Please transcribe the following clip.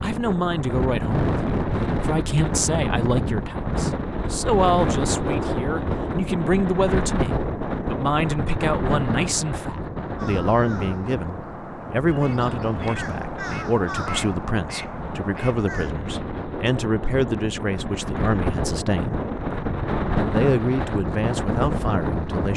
I have no mind to go right home with you, for I can't say I like your types. So I'll just wait here, and you can bring the weather to me. But mind and pick out one nice and fat. The alarm being given, everyone mounted on horseback in order to pursue the prince, to recover the prisoners, and to repair the disgrace which the army had sustained. They agreed to advance without firing till they